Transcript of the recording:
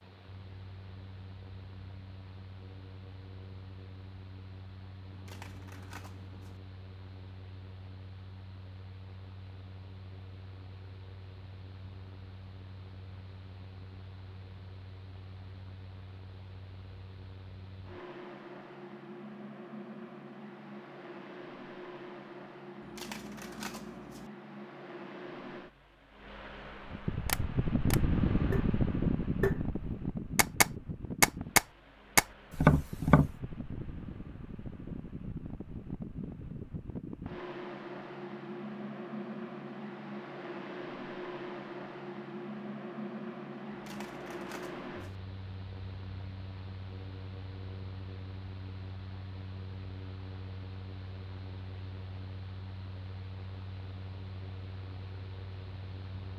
(no speech)